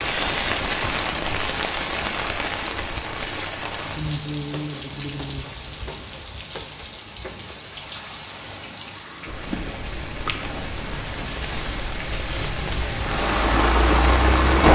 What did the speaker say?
(no speech)